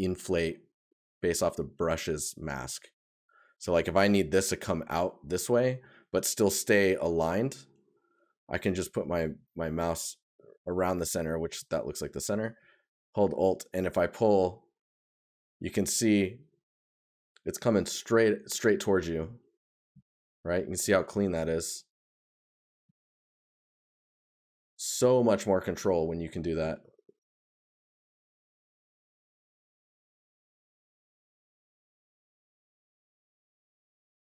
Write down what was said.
inflate based off the brush's mask. So like if I need this to come out this way, but still stay aligned, I can just put my mouse around the center, which that looks like the center, hold Alt, and if I pull, you can see it's coming straight towards you, right? You can see how clean that is. So much more control when you can do that.